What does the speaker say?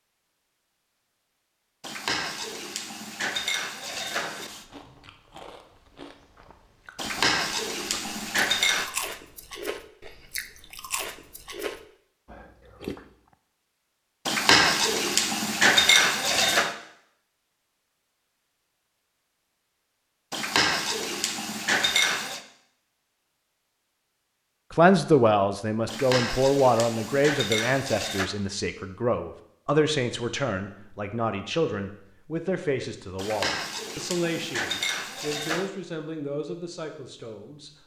Cleansed the wells, they must go and pour water on the graves of their ancestors in the sacred grove. Other saints return, like naughty children, with their faces to the wall. The Selacians, with doors resembling those of the cyclostomes,